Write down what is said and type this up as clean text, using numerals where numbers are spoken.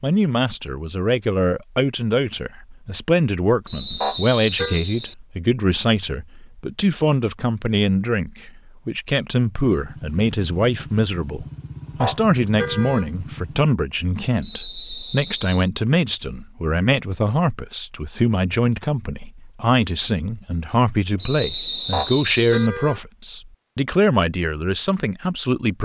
My new master was a regular out-and-outer, a splendid workman, well-educated, a good reciter, but too fond of company and drink, which kept him poor and made his wife miserable. I started next morning for Tunbridge in Kent. Next I went to Maidstone, where I met with a harpist with whom I joined company, I to sing and Harpy to play, and go share in the profits. Declare, my dear, there is something absolutely